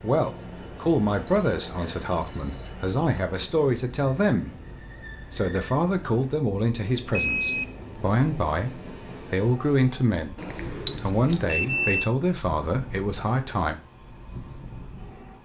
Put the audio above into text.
"Well, call my brothers," answered Halfman, "as I have a story to tell them." So the father called them all into his presence. By and by, they all grew into men, and one day they told their father it was high time.